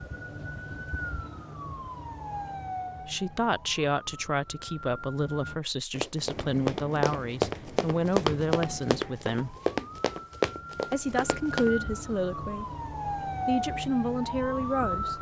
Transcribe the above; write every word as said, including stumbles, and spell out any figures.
She thought she ought to try to keep up a little of her sister's discipline with the Lowrys, and went over their lessons with them. As he thus concluded his soliloquy, the Egyptian involuntarily rose,